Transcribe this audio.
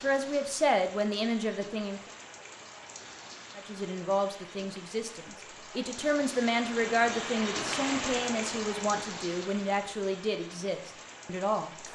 For as we have said, when the image of the thing touches it involves the thing's existence, it determines the man to regard the thing with the same pain as he was wont to do when it actually did exist at all.